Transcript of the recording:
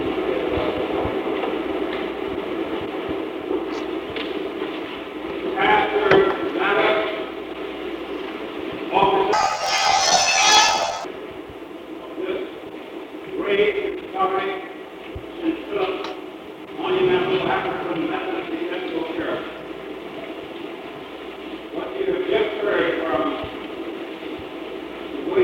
(no speech)